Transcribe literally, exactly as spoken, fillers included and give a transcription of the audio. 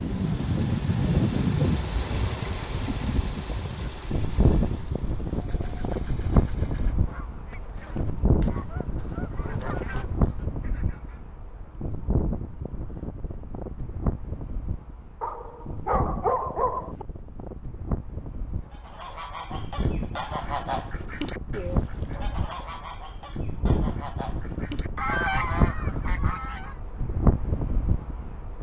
(no speech)